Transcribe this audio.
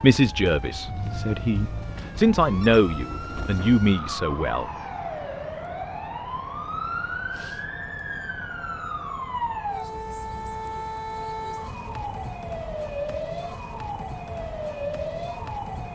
"Mrs. Jervis," said he, "since I know you, and you me so well,